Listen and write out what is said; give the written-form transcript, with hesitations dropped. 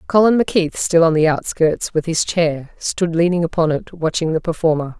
Colin McKeith, still on the outskirts with his chair, stood leaning upon it, watching the performer.